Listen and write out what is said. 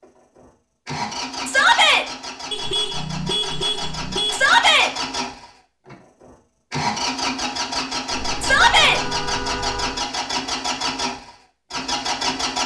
Stop it! Stop it! Stop it!